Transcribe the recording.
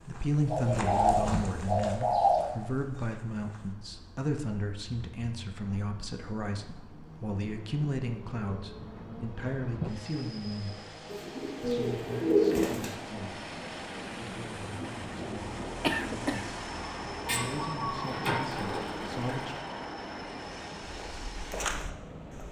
The pealing thunder rolled onward, and then, reverbed by the mountains, other thunder seemed to answer from the opposite horizon, while the accumulating clouds, entirely concealing the moon, seemed very small.